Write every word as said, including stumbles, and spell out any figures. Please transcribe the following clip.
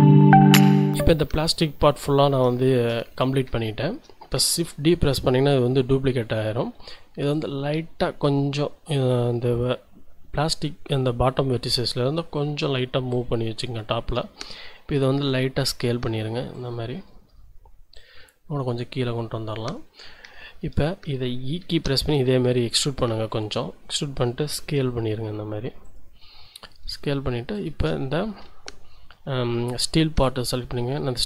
இப்போ இந்த plastic part ஃபுல்லாக நான் வந்து கம்ப்ளீட் பண்ணிட்டேன். இப்போ ஷிஃப்ட் டி ப்ரெஸ் பண்ணிங்கன்னா இது வந்து டூப்ளிகேட் ஆகிரும். இது வந்து லைட்டாக கொஞ்சம் இந்த பிளாஸ்டிக் இந்த பாட்டம் வெர்டிசஸ்லேருந்து கொஞ்சம் லைட்டாக மூவ் பண்ணி வச்சுங்க டாப்பில். இப்போ இதை வந்து லைட்டாக ஸ்கேல் பண்ணிடுங்க. இந்த மாதிரி இன்னும் கொஞ்சம் கீழே கொண்டு வந்துடலாம். இப்போ இதை ஈக்கி ப்ரெஸ் பண்ணி இதேமாரி எக்ஸ்ட்ரூட் பண்ணுங்கள். கொஞ்சம் எக்ஸ்ட்ரூட் பண்ணிட்டு ஸ்கேல் பண்ணிடுங்க. இந்த மாதிரி ஸ்கேல் பண்ணிவிட்டு இப்போ இந்த ஸ்டீல் பார்ட்டை செலக்ட் பண்ணிங்க. அந்த